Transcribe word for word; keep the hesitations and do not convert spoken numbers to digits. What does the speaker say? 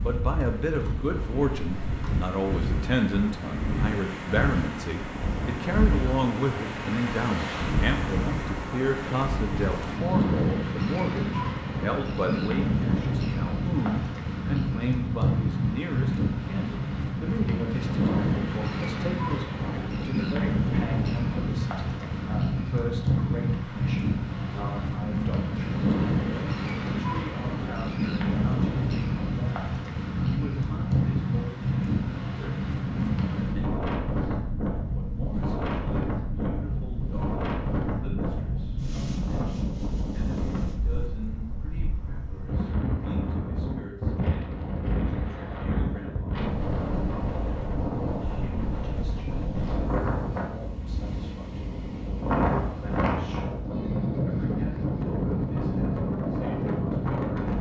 But by a bit of good fortune, not always attendant on Irish baronetcy, it carried along with it an endowment ample enough to clear Casa del Cornwall of the mortgage held by the late Cassius Calhoun, and claimed by his nearest of kin. The reading of this delightful book has taken us back to the very beginning of the city, uh, the first Great Commission. Uh, I'm Doctor Sean Tyndale, which we are proud to bring out to you from there. You will find this book rendered by many hands, but more especially its beautiful daughter, the mistress, not to mention an at least dozen pretty prattlers, into his spirits and comprehension check dear grandfather. Human gesture of warm satisfaction from our venerable Sean. A forgetful book of this half conversation must be read